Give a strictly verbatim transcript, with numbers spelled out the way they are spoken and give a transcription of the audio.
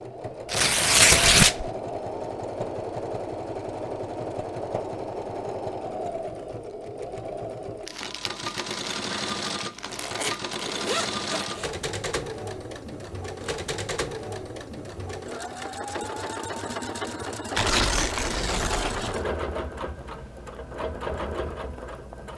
(no speech)